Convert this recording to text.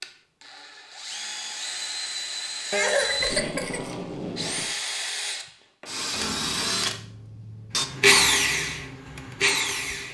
(no speech)